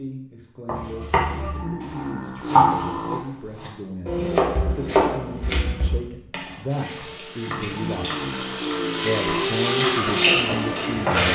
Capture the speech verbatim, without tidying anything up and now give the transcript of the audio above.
exclaimed every breath go in. The sound is shaken. That is the velocity. Yeah, it's going to the